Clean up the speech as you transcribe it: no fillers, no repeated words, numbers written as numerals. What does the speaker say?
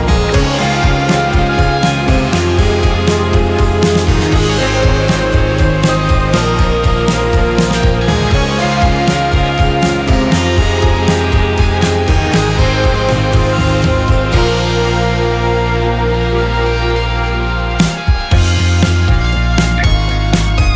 (no speech)